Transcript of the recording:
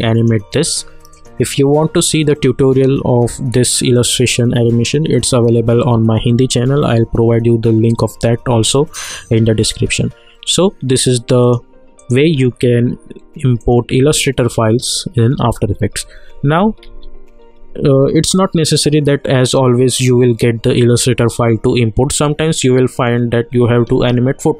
animate this. If you want to see the tutorial of this illustration animation, it's available on my Hindi channel. I'll provide you the link of that also in the description. So this is the way you can import Illustrator files in After Effects. Now it's not necessary that as always you will get the Illustrator file to import. Sometimes you will find that you have to animate